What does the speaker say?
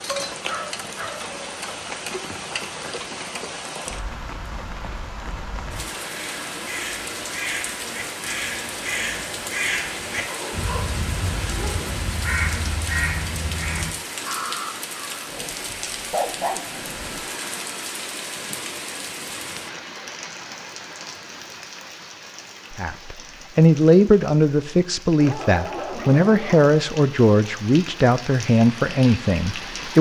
And he labored under the fixed belief that, whenever Harris or George reached out their hand for anything,